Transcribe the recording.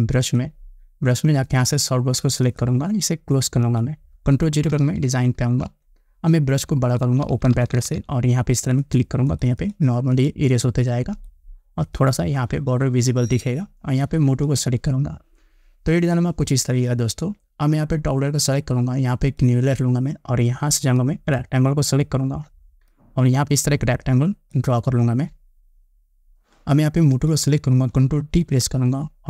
Brush में जाके यहाँ से सॉफ्ट ब्रश को सिलेक्ट करूँगा, इसे क्लोज कर लूँगा मैं, Ctrl-0 करूँगा, डिज़ाइन पे आऊँगा। अब मैं ब्रश को बड़ा करूँगा ओपन ब्रैकेट से और यहाँ पे इस तरह में क्लिक करूँगा तो यहाँ पे नॉर्मली इरेज होते जाएगा और थोड़ा सा यहाँ पे बॉर्डर विजिबल दिखेगा और यहाँ पे मोटो को सेलेक्ट करूँगा। तो ये डिज़ाइन में कुछ इस तरीके का दोस्तों। अब मैं यहाँ पे टॉप लेयर को सेलेक्ट करूँगा, यहाँ पे एक न्यू लेयर लूँगा मैं और यहाँ से जाऊँगा मैं रेक्टेंगल को सेलेक्ट करूँगा और यहाँ पे इस तरह एक रेक्टेंगल ड्रॉ कर लूँगा मैं। अब यहाँ पे मोटो को सेलेक्ट करूँगा, Ctrl-T प्रेस करूँगा